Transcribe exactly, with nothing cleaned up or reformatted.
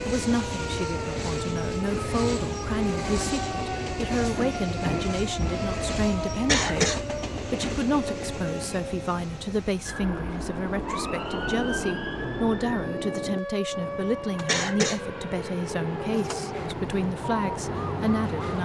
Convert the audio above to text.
There was nothing she did not want to know, no fold or cranny of his secret, yet her awakened imagination did not strain to penetrate. But she could not expose Sophie Viner to the base fingerings of a retrospective jealousy, nor Darrow to the temptation of belittling her in the effort to better his own case. It was between the flags, an added and